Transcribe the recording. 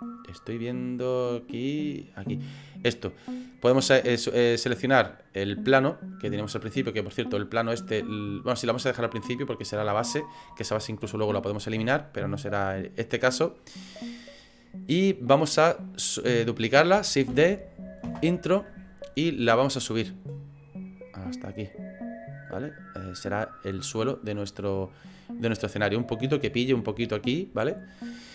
Estoy viendo aquí. Esto. Podemos seleccionar el plano que teníamos al principio, que por cierto, el plano este... Bueno, sí, lo vamos a dejar al principio porque será la base, que esa base incluso luego la podemos eliminar, pero no será este caso. Y vamos a duplicarla, Shift D, Intro, y la vamos a subir hasta aquí, ¿vale? Será el suelo de nuestro escenario. Un poquito que pille un poquito aquí, ¿vale?